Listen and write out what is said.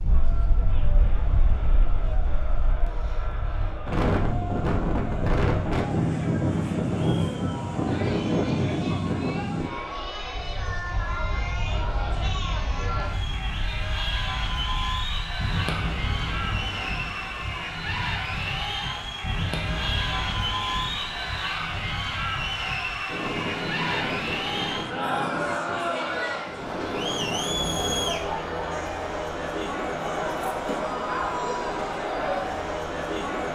(no speech)